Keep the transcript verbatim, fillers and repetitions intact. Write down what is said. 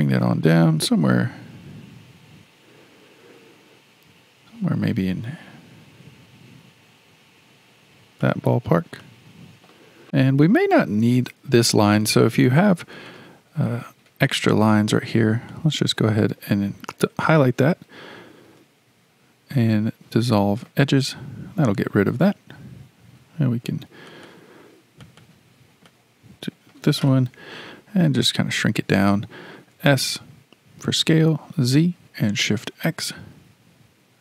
bring that on down somewhere. Somewhere maybe in that ballpark. And we may not need this line, so if you have uh, extra lines right here, let's just go ahead and highlight that and dissolve edges. That'll get rid of that. And we can do this one and just kind of shrink it down. S for scale, Z, and Shift X.